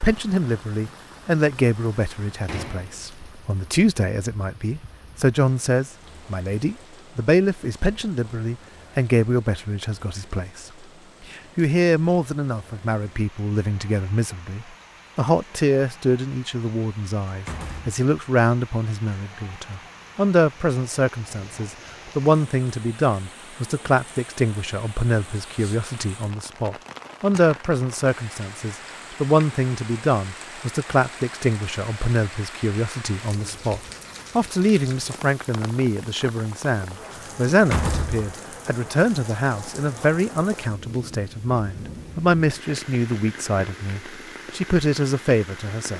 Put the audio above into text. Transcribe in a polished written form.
pension him liberally, and let Gabriel Betteridge have his place. On the Tuesday, as it might be, Sir John says, "My lady, the bailiff is pensioned liberally, and Gabriel Betteridge has got his place." You hear more than enough of married people living together miserably. A hot tear stood in each of the warden's eyes as he looked round upon his married daughter. Under present circumstances, the one thing to be done was to clap the extinguisher on Penelope's curiosity on the spot. Under present circumstances, the one thing to be done was to clap the extinguisher on Penelope's curiosity on the spot. After leaving Mr. Franklin and me at the Shivering Sand, Rosanna, it appeared, had returned to the house in a very unaccountable state of mind, but my mistress knew the weak side of me. She put it as a favour to herself.